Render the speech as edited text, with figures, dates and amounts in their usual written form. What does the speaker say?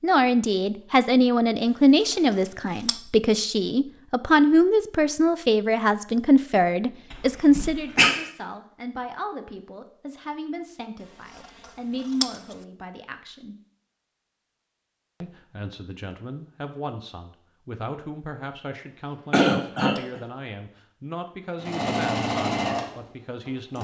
Nor, indeed, has anyone an inclination of this kind, because she, upon whom this personal favour has been conferred, is considered by herself and by all the people as having been sanctified and made more holy by the action. Answered the gentleman, have one son, without whom perhaps I should count myself happier than I am, not because he is a bad son, but because he is not